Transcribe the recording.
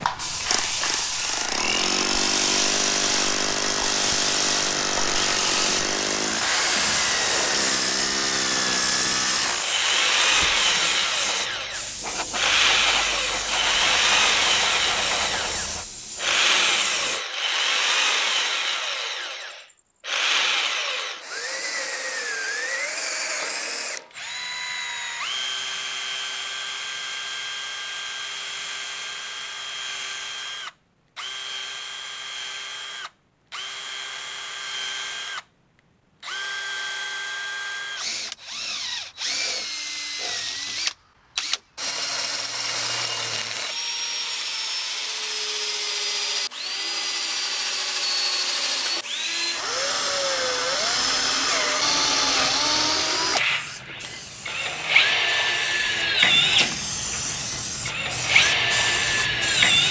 (no speech)